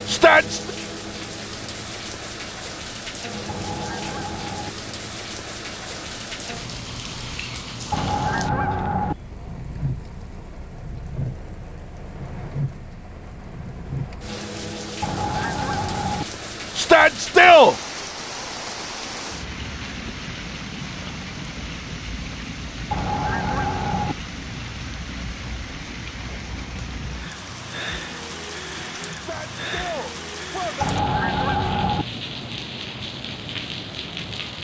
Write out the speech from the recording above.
Stand still! Stand still!